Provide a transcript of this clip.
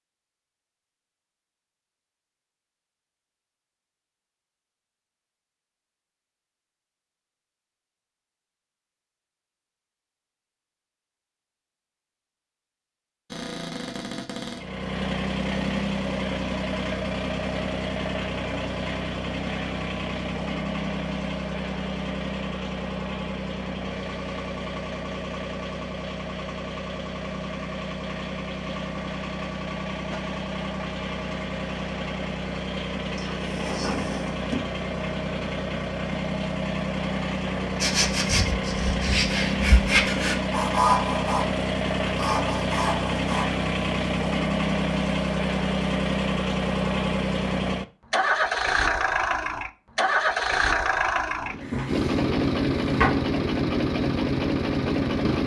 (no speech)